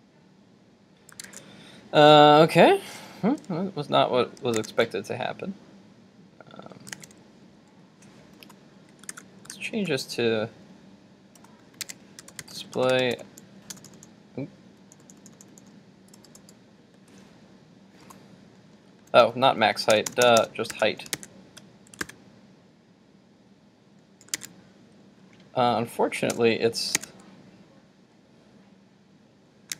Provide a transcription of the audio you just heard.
Okay. That was not what was expected to happen. Let's change this to display. Oh, not max height, just height. Unfortunately, it's